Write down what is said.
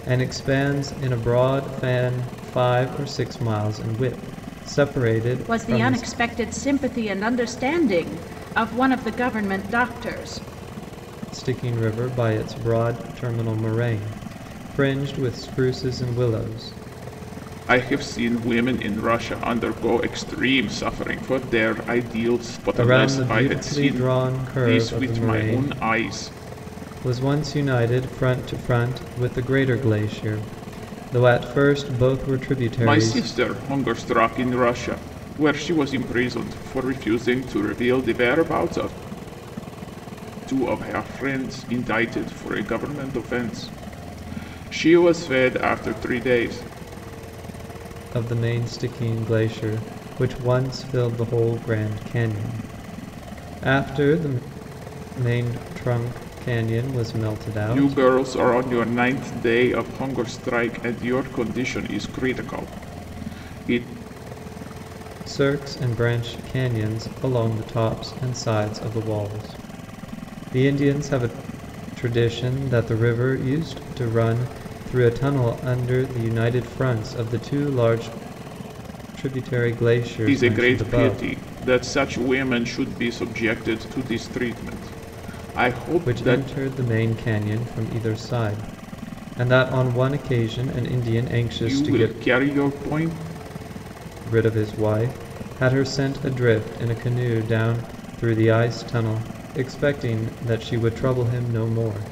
and expands in a broad fan 5 or 6 miles in width, separated was the unexpected sympathy and understanding of one of the government doctors. Sticking River by its broad terminal moraine, fringed with spruces and willows. I have seen women in Russia undergo extreme suffering for their ideals, but unless I had seen these with my own eyes. Was once united front to front with the greater glacier, though at first both were tributaries. My sister hunger-struck in Russia, where she was imprisoned for refusing to reveal the whereabouts of 2 of her friends indicted for a government offense. She was fed after 3 days. Of the main Stickeen Glacier, which once filled the whole Grand Canyon. After the main trunk canyon was melted out. You girls are on your 9th day of hunger strike and your condition is critical. Cirques and branched canyons along the tops and sides of the walls. The Indians have a tradition that the river used to run through a tunnel under the united fronts of the 2 large tributary glaciers. It is a great pity that such women should be subjected to this treatment. I hope which entered the main canyon from either side, and that on one occasion an Indian anxious to get carry your point rid of his wife had her sent adrift in a canoe down through the ice tunnel, expecting that she would trouble him no more.